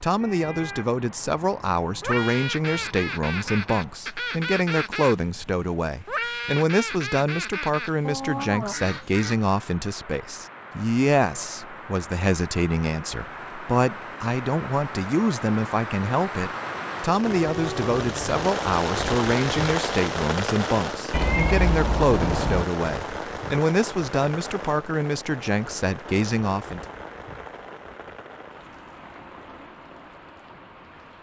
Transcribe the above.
Tom and the others devoted several hours to arranging their staterooms and bunks and getting their clothing stowed away. And when this was done, Mr. Parker and Mr. Jenks sat gazing off into space. "Yes," was the hesitating answer, "but I don't want to use them if I can help it." Tom and the others devoted several hours to arranging their staterooms and bunks and getting their clothing stowed away. And when this was done, Mr. Parker and Mr. Jenks sat gazing off into